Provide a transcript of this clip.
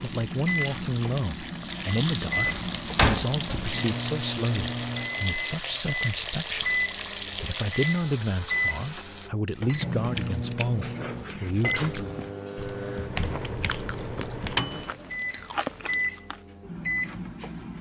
but like one walking alone, and in the dark, resolved to proceed so slowly, and with such circumspection, that if I did not advance far, I would at least guard against falling. Will you accompany me?